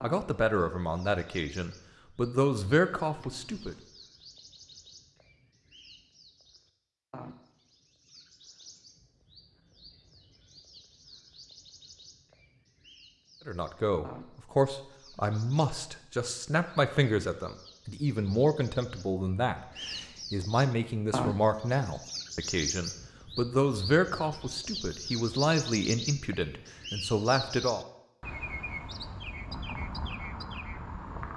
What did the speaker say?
I got the better of him on that occasion, but though Zverkov was stupid. Better not go. Of course, I must just snap my fingers at them. And even more contemptible than that is my making this remark now. Occasion. But though Zverkov was stupid, he was lively and impudent, and so laughed it off.